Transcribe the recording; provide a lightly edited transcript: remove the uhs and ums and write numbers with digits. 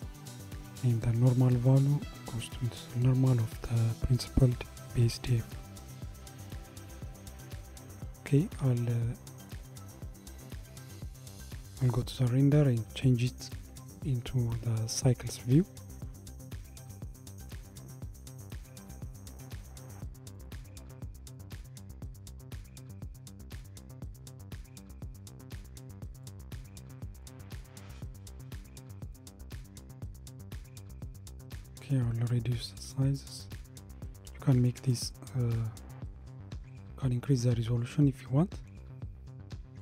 and the normal value goes to the normal of the principled base 10. Okay, I'll go to the render and change it into the cycles view. Okay, I'll reduce the sizes. You can make this, you can increase the resolution if you want.